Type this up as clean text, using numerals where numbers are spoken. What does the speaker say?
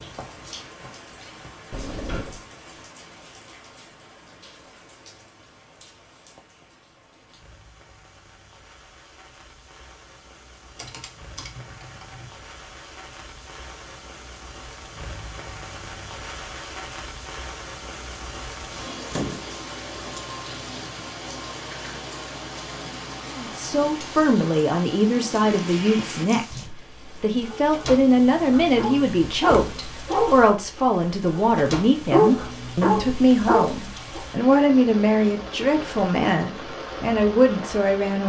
So firmly on either side of the youth's neck that he felt that in another minute he would be choked or else fall into the water beneath him. And he took me home and wanted me to marry a dreadful man, and I wouldn't, so I ran away.